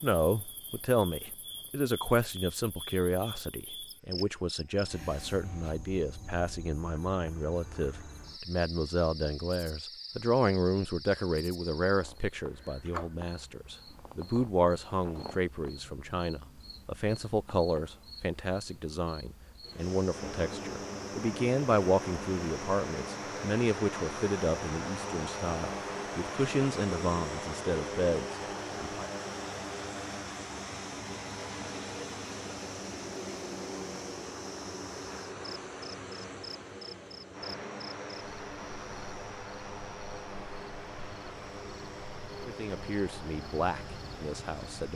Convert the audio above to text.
No, but tell me. It is a question of simple curiosity, and which was suggested by certain ideas passing in my mind relative to Mademoiselle Danglars. The drawing rooms were decorated with the rarest pictures by the old masters. The boudoirs hung with draperies from China, of fanciful colors, fantastic design, and wonderful texture. We began by walking through the apartments, many of which were fitted up in the Eastern style, with cushions and divans instead of beds. Everything appears to me black in this house, said